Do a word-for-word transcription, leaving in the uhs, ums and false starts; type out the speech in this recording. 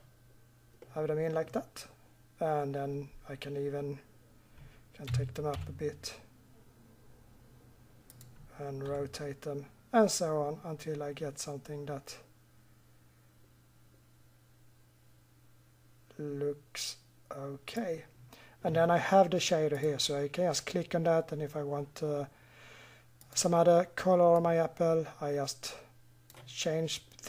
have them in like that. And then I can even can take them up a bit and rotate them and so on until I get something that looks okay. And then I have the shader here, so I can just click on that, and if I want uh, some other color on my apple, I just change